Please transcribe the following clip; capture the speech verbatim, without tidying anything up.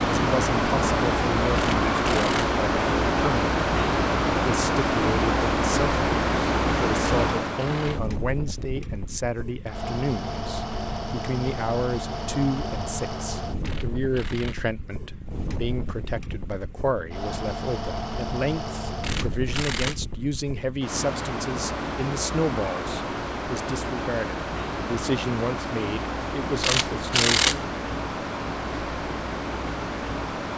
It was impossible for Mortimer to be occupied for a permanent week. It was stipulated that the self-ropes were assaulted only on Wednesday and Saturday afternoons, between the hours of two and six. The rear of the entrenchment, being protected by the quarry, was left open. At length, the provision against using heavy substances in the snowballs was disregarded. The decision once made, it was Uncle Snow's